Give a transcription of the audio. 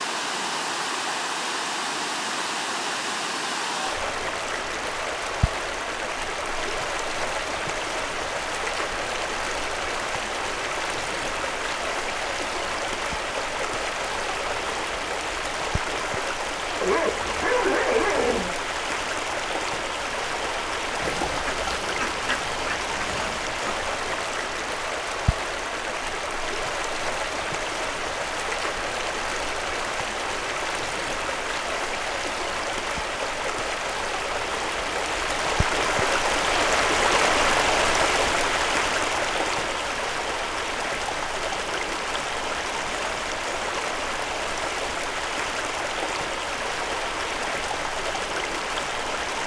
(no speech)